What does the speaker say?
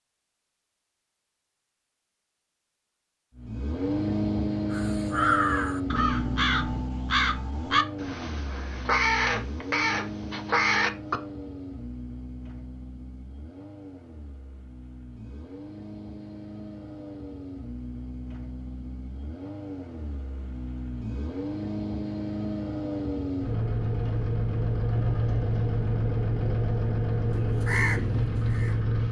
(no speech)